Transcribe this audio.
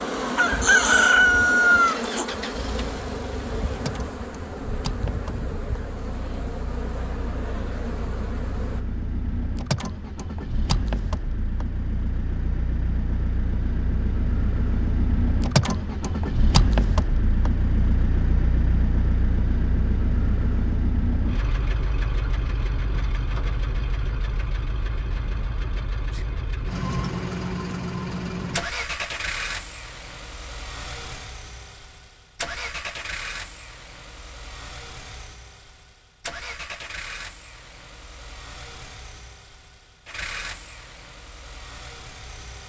(no speech)